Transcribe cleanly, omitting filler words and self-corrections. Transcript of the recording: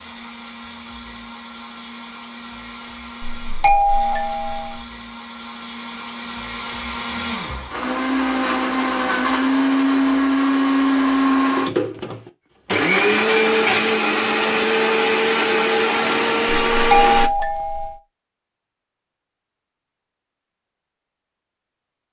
(no speech)